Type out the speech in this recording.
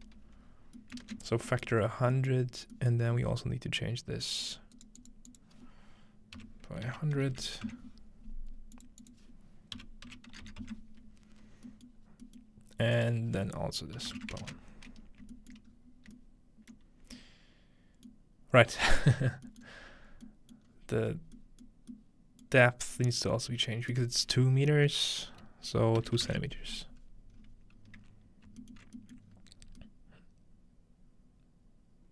So factor 100, and then we also need to change this by 100. And then also this bone. Right. The depth needs to also be changed because it's 2 meters, so 2 centimeters.